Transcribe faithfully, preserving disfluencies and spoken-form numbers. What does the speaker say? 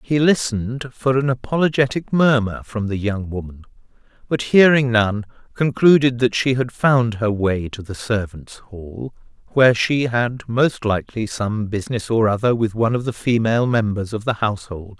He listened for an apologetic murmur from the young woman, but hearing none, concluded that she had found her way to the servants' hall, where she had most likely some business or other with one of the female members of the household.